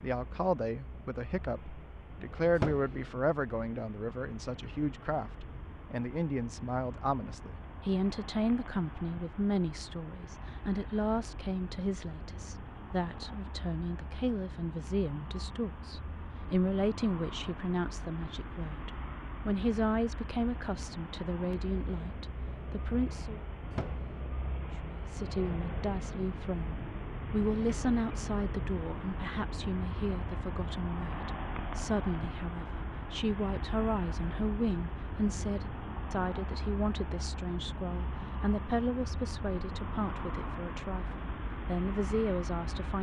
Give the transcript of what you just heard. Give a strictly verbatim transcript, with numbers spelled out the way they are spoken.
The alcalde, with a hiccup, declared we would be forever going down the river in such a huge craft, and the Indian smiled ominously. He entertained the company with many stories, and at last came to his latest, that of turning the Caliph and Vizier into stools, in relating which he pronounced the magic word. When his eyes became accustomed to the radiant light, the prince saw sitting on a dazzling throne. We will listen outside the door, and perhaps you may hear the forgotten word. Suddenly, however, she wiped her eyes on her wing and said, decided that he wanted this strange scroll, and the peddler was persuaded to part with it for a trifle. Then the Vizier was asked to find